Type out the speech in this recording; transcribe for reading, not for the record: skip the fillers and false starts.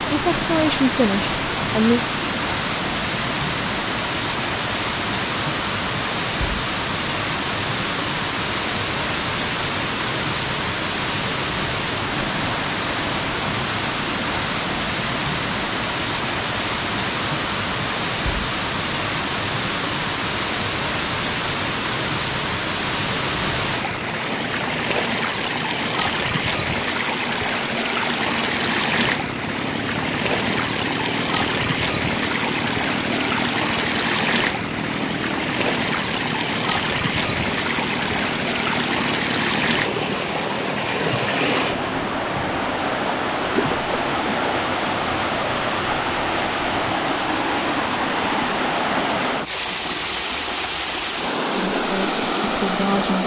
This exploration finished, and we...